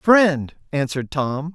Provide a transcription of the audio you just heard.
"Friend," answered Tom.